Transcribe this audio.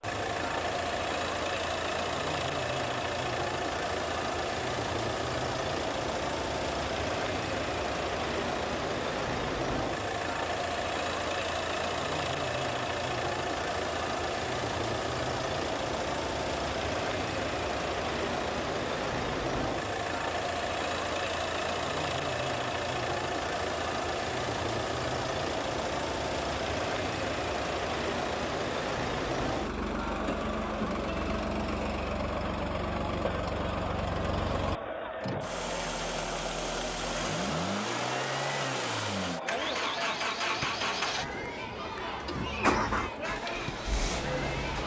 (no speech)